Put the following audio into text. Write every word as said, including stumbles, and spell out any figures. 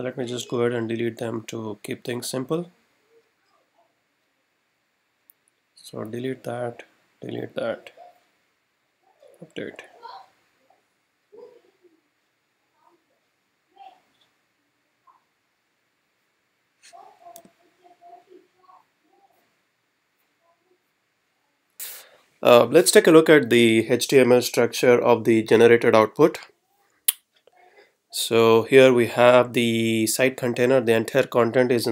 Let me just go ahead and delete them to keep things simple. So delete that, delete that, update. Uh, let's take a look at the H T M L structure of the generated output. So here we have the site container. The entire content is in